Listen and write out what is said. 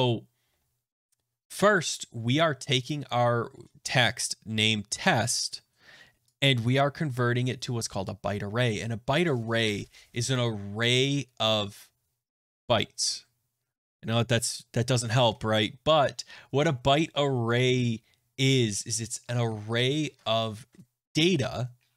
first, we are taking our text named test and we are converting it to what's called a byte array. And a byte array is an array of bytes. I know that doesn't help, right? But what a byte array is it's an array of data